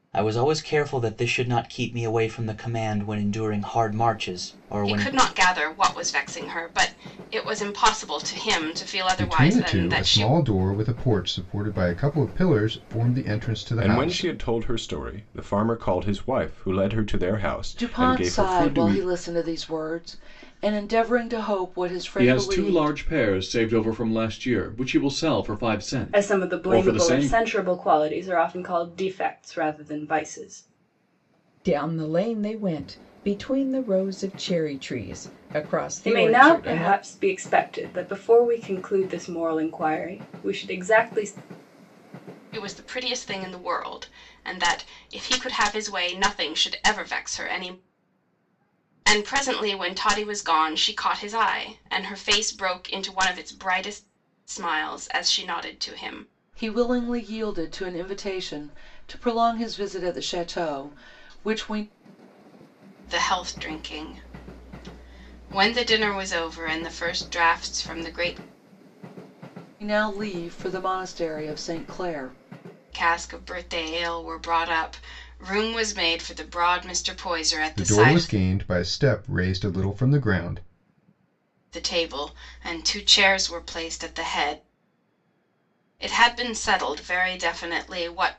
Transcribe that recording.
I was always careful that this should not keep me away from the command when enduring hard marches, or when... He could not gather what was vexing her, but it was impossible to him to feel otherwise than that she... A small door with a porch supported by a couple of pillars formed the entrance to the house. And when she had told her story, the farmer called his wife, who led her to their house, Dupont and gave her food to eat. Dupont sighed while he listened to these words, and endeavoring to hope what his friend believed. He has 2 large pears saved over from last year, which he will sell for 5 cents. As some of the blamable or censurable qualities are often called defects rather than vices. Down the lane they went, between the rows of cherry trees, across the orchard. It may now perhaps be expected that before we conclude this moral inquiry, we should exactly... It was the prettiest thing in the world, and that, if he could have his way, nothing should ever vex her any... And presently, when Toddy was gone, she caught his eye, and her face broke into one of its brightest smiles as she nodded to him. He willingly yielded to an invitation to prolong his visit at the chateau, which we... The health drinking. When the dinner was over and the first draughts from the great... We now leave for the monastery of St. Clair. Cask of birthday ale were brought up. Room was made for the broad Mr. Poyser at the side. The door was gained by a step raised a little from the ground. The table, and 2 chairs were placed at the head. It had been settled very definitely what